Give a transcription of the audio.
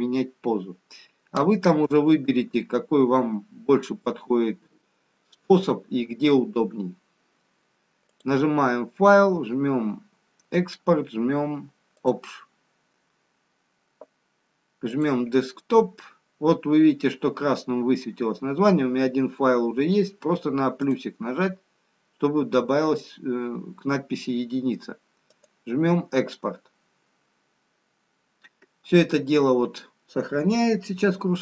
менять позу. А вы там уже выберете, какой вам больше подходит способ и где удобнее. Нажимаем файл, жмем экспорт, жмем Option. Жмем десктоп. Вот вы видите, что красным высветилось название. У меня один файл уже есть. Просто на плюсик нажать, чтобы добавилось к надписи единица. Жмем экспорт. Все это дело вот сохраняет сейчас кружок.